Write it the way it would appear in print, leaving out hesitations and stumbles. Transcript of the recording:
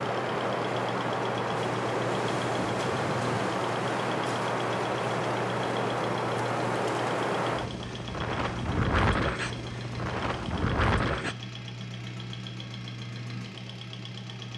(no speech)